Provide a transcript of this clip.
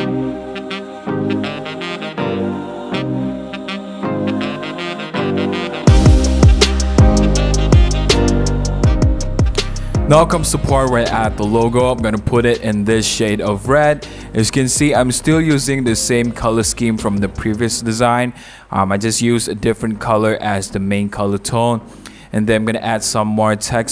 Now comes the part where I add the logo. I'm gonna put it in this shade of red. As you can see, I'm still using the same color scheme from the previous design. I just used a different color as the main color tone. And then I'm gonna add some more text